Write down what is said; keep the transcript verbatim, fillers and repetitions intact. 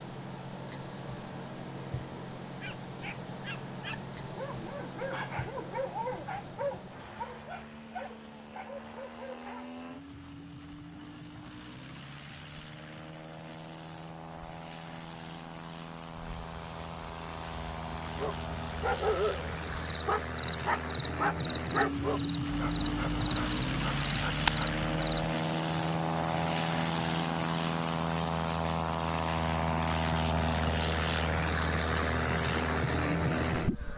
(no speech)